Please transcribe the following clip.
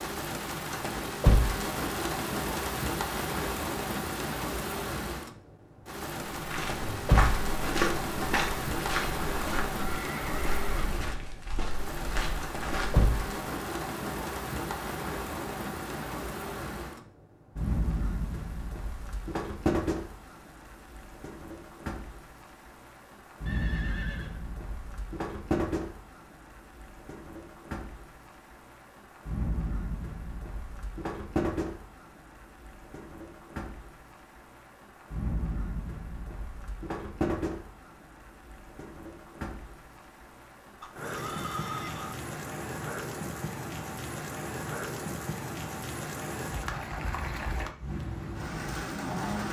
(no speech)